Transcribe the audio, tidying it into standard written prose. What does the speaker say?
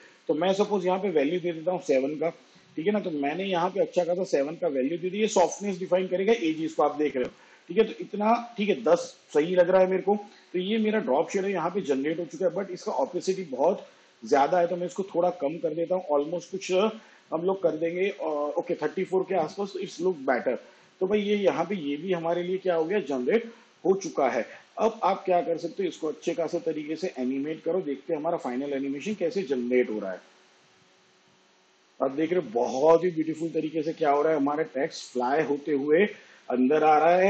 तो मैं सपोज यहाँ पे वैल्यू दे देता हूँ 7 का, ठीक है ना। तो मैंने यहाँ पे अच्छा खासा 7 का वैल्यू दे दी, ये सॉफ्टनेस डिफाइन करेगा एजी, इसको आप देख रहे हो, ठीक है। तो इतना ठीक है, 10 सही लग रहा है मेरे को। तो ये मेरा ड्रॉप शेड है, यहाँ पे जनरेट हो चुका है, बट इसका ऑपेसिटी बहुत ज्यादा है, तो मैं इसको थोड़ा कम कर देता हूँ। ऑलमोस्ट कुछ हम लोग कर देंगे ओके 34 के आसपास, तो इट्स लुक बेटर। तो भाई ये यहाँ पे ये भी हमारे लिए क्या हो गया, जनरेट हो चुका है। अब आप क्या कर सकते हो, इसको अच्छे खासे तरीके से एनिमेट करो, देखते हैं हमारा फाइनल एनिमेशन कैसे जनरेट हो रहा है। आप देख रहे हो बहुत ही ब्यूटीफुल तरीके से क्या हो रहा है, हमारे टेक्स्ट फ्लाई होते हुए अंदर आ रहा है।